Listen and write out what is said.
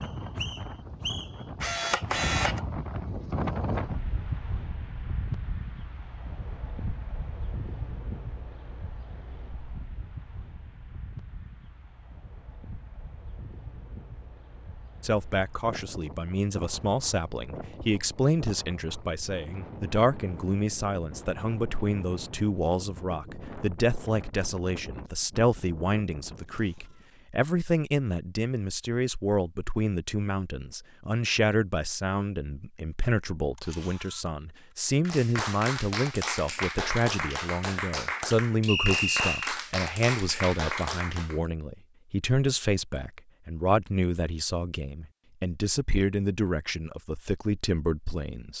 Himself back cautiously by means of a small sapling, he explained his interest by saying, "The dark and gloomy silence that hung between those two walls of rock, the death-like desolation, the stealthy windings of the creek, everything in that dim and mysterious world between the two mountains, unshattered by sound and impenetrable to the winter sun, seemed in his mind to link itself with the tragedy of long ago." Suddenly Mukoki stopped, and a hand was held out behind him warningly. He turned his face back, and Rod knew that he saw game, and disappeared in the direction of the thickly timbered plains.